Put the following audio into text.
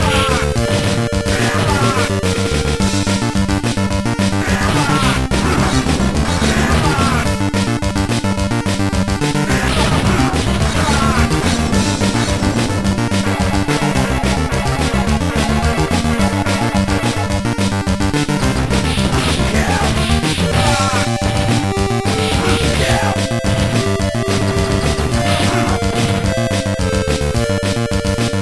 (no speech)